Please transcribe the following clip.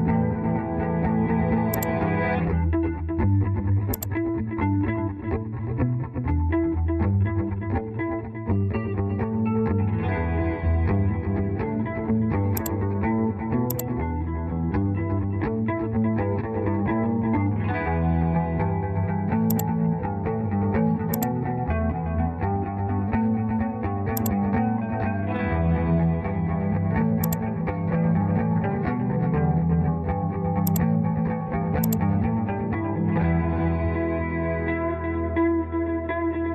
(no speech)